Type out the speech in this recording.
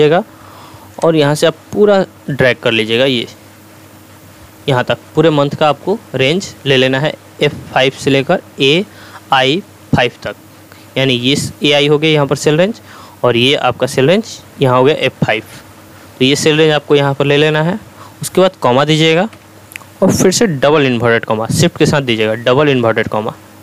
और यहाँ से आप पूरा ड्रैग कर लीजिएगा, ये यहाँ तक पूरे मंथ का आपको रेंज ले लेना है F5 से लेकर AI5 तक, यानी ये AI हो गया यहाँ पर सेल रेंज, और ये आपका सेल रेंज यहाँ हो गया F5। तो ये सेल रेंज आपको यहाँ पर ले लेना है। उसके बाद कॉमा दीजिएगा और फिर से डबल इन्वर्टेड कॉमा शिफ्ट के साथ दीजिएगा, डबल इन्वर्टेड कॉमा।